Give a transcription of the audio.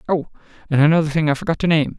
Oh, and another thing I forgot to name.